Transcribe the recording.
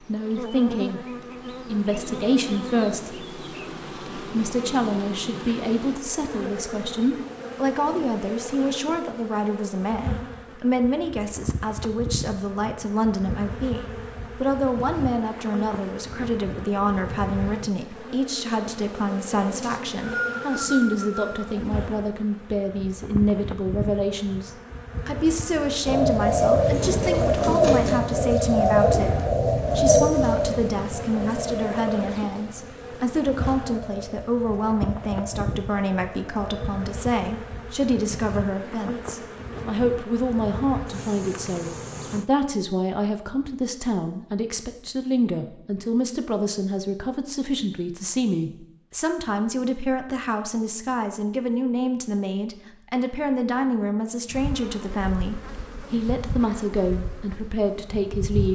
No thinking. Investigation first. Mr. Challoner should be able to settle this question. Like all the others, he was sure that the rider was a man, amid many guesses as to which of the lights of London it might be. But although one man after another was credited with the honor of having written it, each had to decline satisfaction. How soon does the doctor think my brother can bear these inevitable revelations? I'd be so ashamed of myself, and just think what father might have to say to me about it. She swung about to the desk and rested her head in her hands, as though to contemplate the overwhelming things Dr. Burney might be called upon to say, should he discover her offense. I hope with all my heart to find it so, and that is why I have come to this town and expect to linger until Mr. Brotherson has recovered sufficiently to see me. Sometimes he would appear at the house in disguise and give a new name to the maid, and appear in the dining room as a stranger to the family. He let the matter go, and prepared to take his leave.